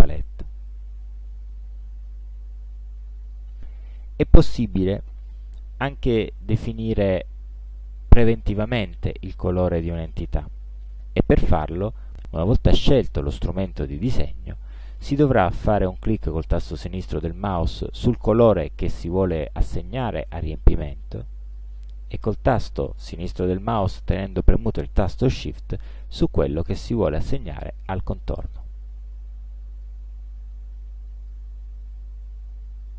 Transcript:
palette. È possibile anche definire preventivamente il colore di un'entità e per farlo, una volta scelto lo strumento di disegno, si dovrà fare un clic col tasto sinistro del mouse sul colore che si vuole assegnare a riempimento e col tasto sinistro del mouse, tenendo premuto il tasto Shift, su quello che si vuole assegnare al contorno.